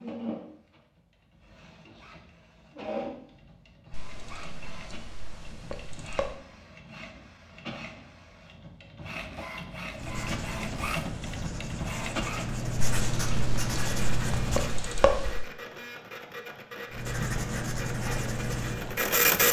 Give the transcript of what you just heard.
(no speech)